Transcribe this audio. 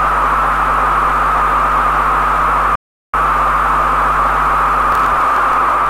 (no speech)